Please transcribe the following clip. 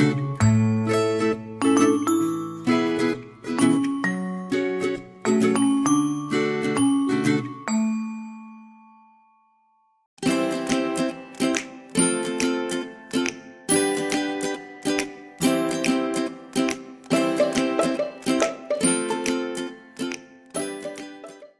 (no speech)